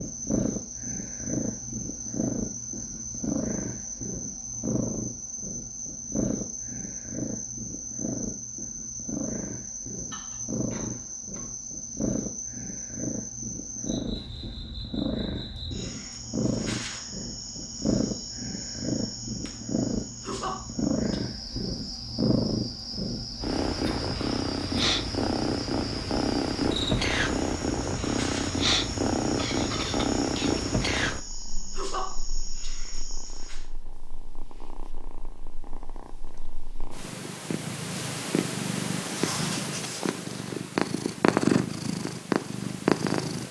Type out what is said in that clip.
(no speech)